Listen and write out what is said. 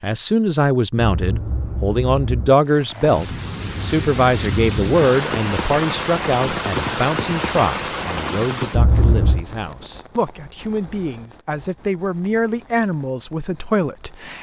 As soon as I was mounted, holding on to Dogger's belt, the supervisor gave the word, and the party struck out at a bouncing trot on the road to Dr. Livesey's house. Look at human beings as if they were merely animals with a toilet,